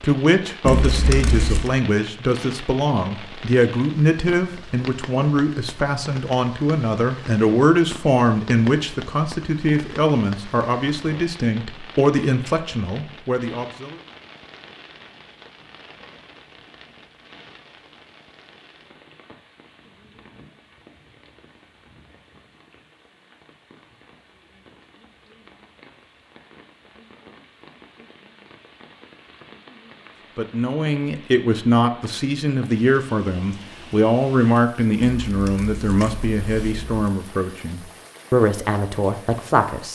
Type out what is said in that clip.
To which of the stages of language does this belong? The agglutinative, in which one root is fastened onto another, and a word is formed in which the constitutive elements are obviously distinct, or the inflectional, where the auxiliary... But knowing it was not the season of the year for them, we all remarked in the engine room that there must be a heavy storm approaching. Rurus amator, like Flaccus.